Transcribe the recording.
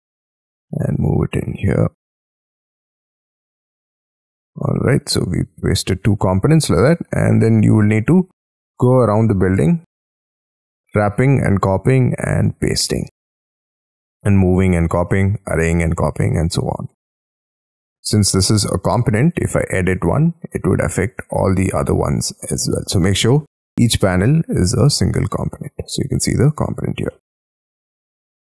and move it in here. Alright, so we pasted 2 components like that, and then you will need to go around the building, wrapping and copying and pasting, and moving and copying, arraying and copying, and so on. Since this is a component, if I edit one, it would affect all the other ones as well. So make sure each panel is a single component. So you can see the component here.